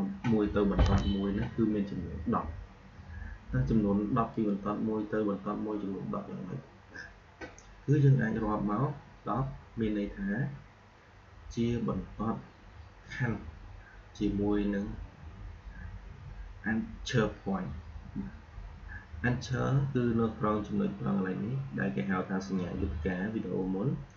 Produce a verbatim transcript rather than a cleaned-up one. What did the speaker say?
mùi tơ bật toàn mùi nó cứ miền chấm đọc nó chấm nón đọc thì bật toàn mùi tơ bật toàn mùi chấm nón đọc là vậy cứ dừng lại rọp máu đó miền này thả chia bật toàn khăn chỉ mùi nâng ăn chờ point anh chớ từ nó trong chấm nón toàn lại đại cái hào ta sẽ nhảy được cả video muốn